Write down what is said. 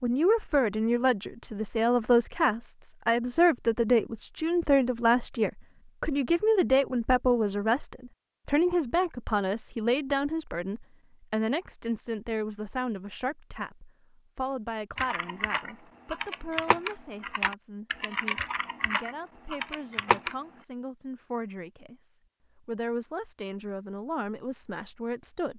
When you referred in your ledger to the sale of those casts, I observed that the date was June 3rd of last year. Could you give me the date when Beppo was arrested?" Turning his back upon us, he laid down his burden, and the next instant there was the sound of a sharp tap, followed by a clatter and rattle. "Put the pearl in the safe, Watson," said he, "and get out the papers of the Conk Singleton forgery case." Where there was less danger of an alarm, it was smashed where it stood.